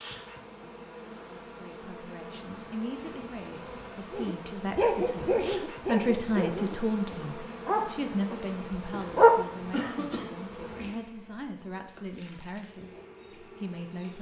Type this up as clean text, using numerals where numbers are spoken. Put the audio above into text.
Preparations immediately raised the siege of Exeter and retired to Taunton. She has never been compelled to call the man she wanted, and her desires are absolutely imperative. He made no